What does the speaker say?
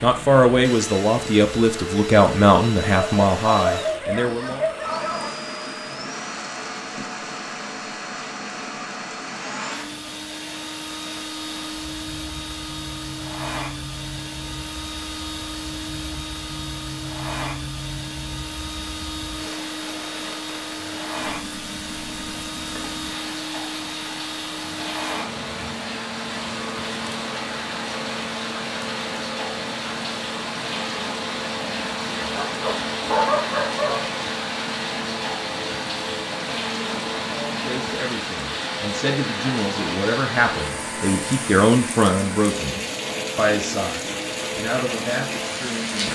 Not far away was the lofty uplift of Lookout Mountain, a half-mile high, and there were and said to the generals that whatever happened, they would keep their own front unbroken by his side. And out of the vast experience